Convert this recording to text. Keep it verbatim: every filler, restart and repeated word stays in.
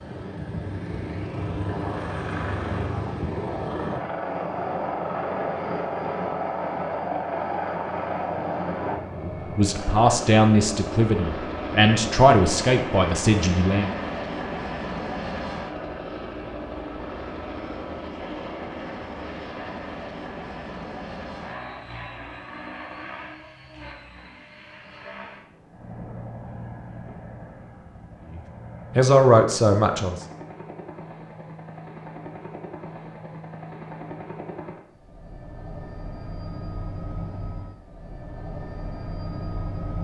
was to pass down this declivity and try to escape by the sedgy land. As I wrote so much of.